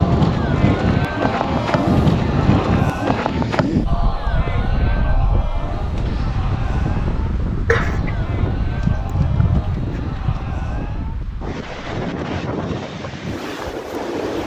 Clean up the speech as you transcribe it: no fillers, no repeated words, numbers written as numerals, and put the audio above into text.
(no speech)